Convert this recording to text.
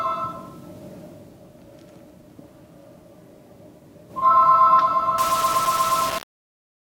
(no speech)